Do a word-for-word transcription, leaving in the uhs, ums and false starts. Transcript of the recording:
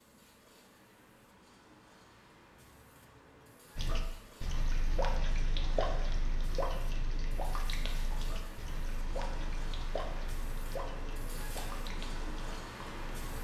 (no speech)